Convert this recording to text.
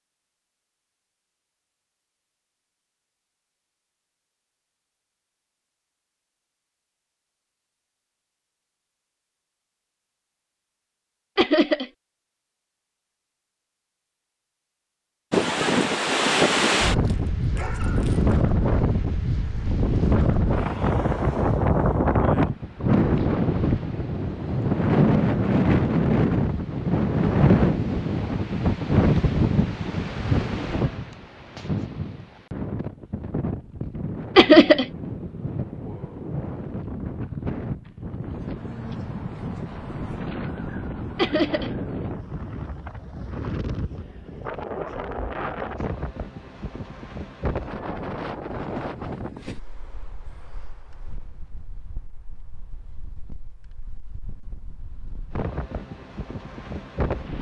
(no speech)